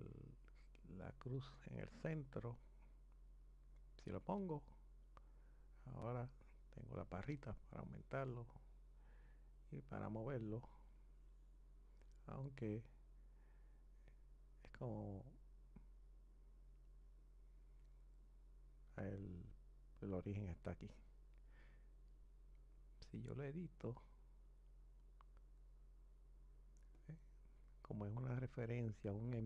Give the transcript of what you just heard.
la cruz en el centro. Si lo pongo, ahora tengo la barrita para aumentarlo y para moverlo, aunque es como el origen está aquí. Si yo lo edito, como es una referencia, un